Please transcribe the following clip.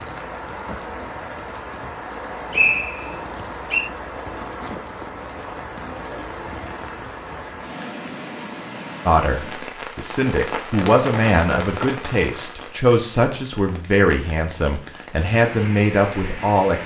Otter. The syndic, who was a man of a good taste, chose such as were very handsome, and had them made up with all